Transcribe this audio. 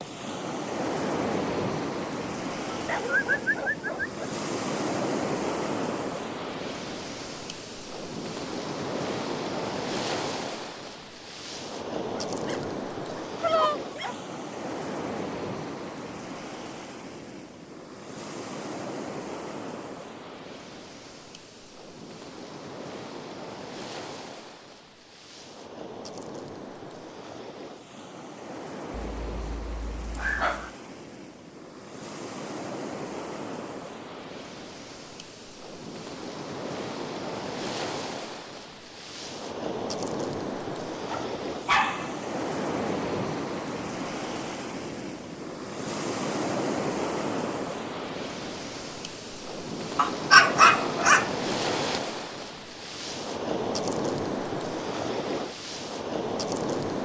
(no speech)